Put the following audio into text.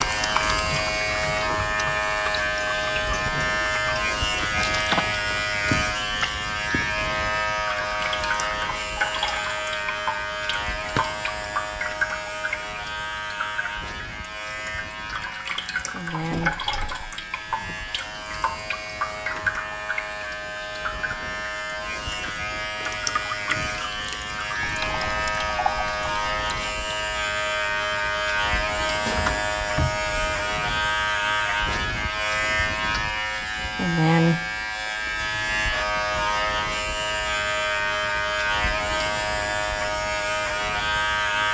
And then